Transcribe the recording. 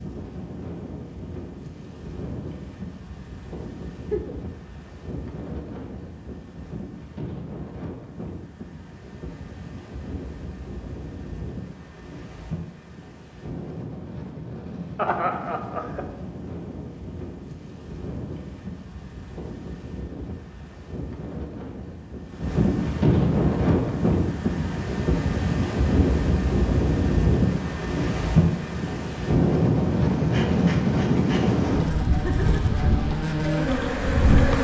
(no speech)